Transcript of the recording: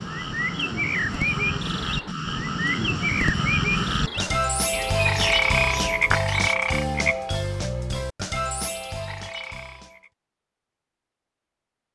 (no speech)